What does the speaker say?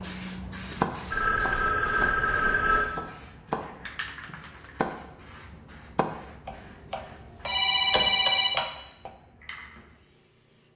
(no speech)